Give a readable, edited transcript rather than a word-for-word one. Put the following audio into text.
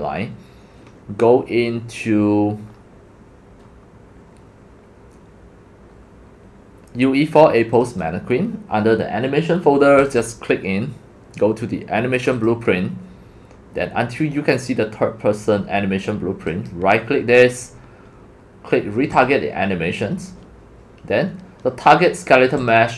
right? Go into UE4 APOS mannequin. Under the animation folder, just click in, go to the animation blueprint. Then until you can see the third person animation blueprint, right click this, click retarget the animations. Then the target skeleton mesh